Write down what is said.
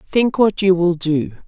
Think what you will do.